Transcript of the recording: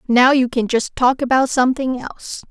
Now you can just talk about something else.